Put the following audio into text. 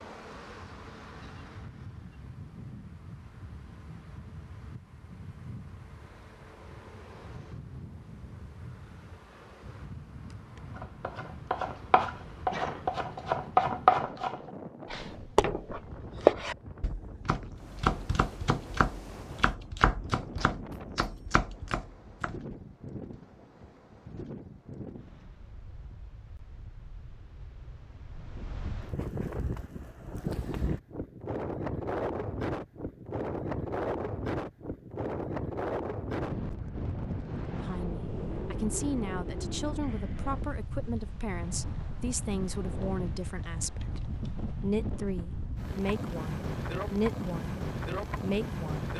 I can see now that to children with the proper equipment of parents, these things would have worn a different aspect. Knit 3, make 1, knit 1, make 1.